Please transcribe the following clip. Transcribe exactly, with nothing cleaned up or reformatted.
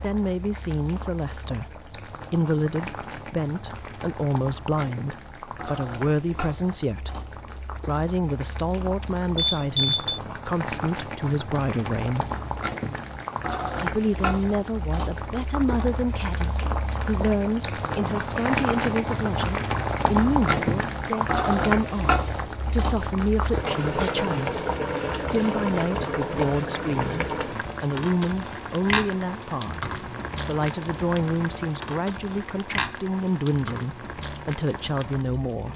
Then may be seen Sir Leicester, invalided, bent, and almost blind, but of worthy presence yet, riding with a stalwart man beside him, constant to his bridle rein. I believe there never was a better mother than Caddy, who learns, in her scanty intervals of leisure, innumerable deaf and dumb arts to soften the affliction of her child, dim by night with broad screens, and illumined only in that part. The light of the drawing-room seems gradually contracting and dwindling, until it shall be no more.